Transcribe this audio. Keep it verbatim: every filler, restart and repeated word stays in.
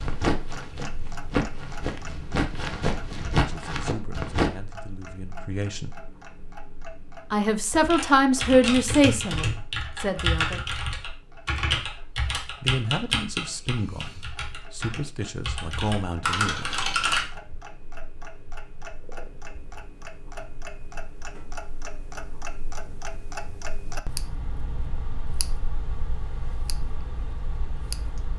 which is exuberant in antediluvian creation. I have several times heard you say so, said the other. The inhabitants of Spingarn, superstitious like all mountaineers,